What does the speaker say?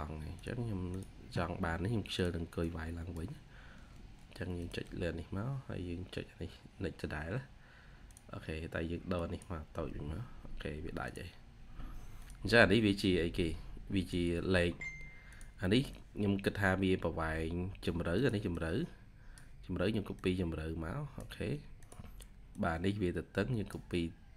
này chắc nhầm dòng bàn ấy chơi đừng cười vài lần với chẳng những chạy lên này máu hay dương chạy này lịch cho đại đó. Ok tại dựng đồ này mà tàu dùng nó ok bị đại vậy ra đi vị trí ấy kì vị trí lệch anh đi nhưng kịch hà bia vào vài chùm rỡ anh ấy chùm rỡ nhưng copy chùm rỡ máu ok bà đi về tấn nhưng copy